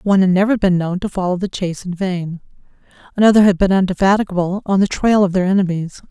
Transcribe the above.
One had never been known to follow the chase in vain. Another had been indefatigable on the trail of their enemies,